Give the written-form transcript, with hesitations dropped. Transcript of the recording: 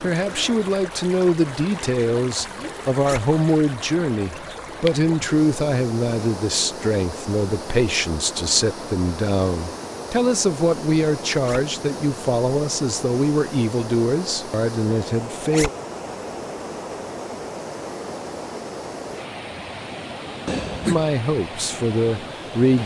Perhaps she would like to know the details of our homeward journey, but in truth I have neither the strength nor the patience to set them down. Tell us of what we are charged, that you follow us as though we were evildoers, and it had failed. My hopes for the